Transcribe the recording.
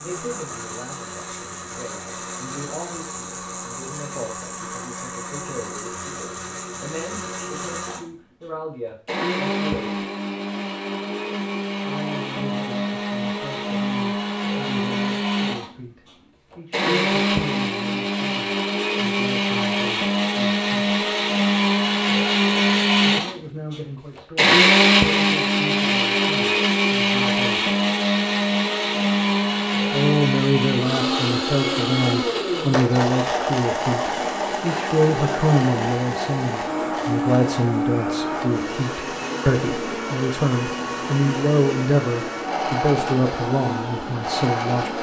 They still can be one of the options where like you always give him a call text because you simply take care of your keyboard. And then if you're into neuralgia, you can play I usually prefer playing either keyboard creep, which basically is where you simply drag the keyboard to keep. The sound is now getting quite strong, so if you're comfortable listening, just give it a play. All merry their laughs and the shouts of men under their light cool feet. Each drove a comb of yellow sand, and the gladsome dance grew heat. Turkey, I returned, in the low endeavour to bolster up the wrong with my so